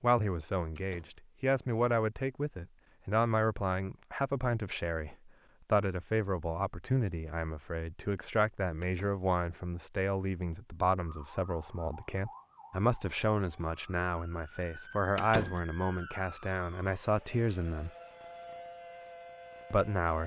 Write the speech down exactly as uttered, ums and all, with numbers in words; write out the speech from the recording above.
While he was so engaged, he asked me what I would take with it, and on my replying, half a pint of sherry, thought it a favourable opportunity, I am afraid, to extract that measure of wine from the stale leavings at the bottoms of several small decanters. I must have shown as much now in my face, for her eyes were in a moment cast down, and I saw tears in them. But an hour,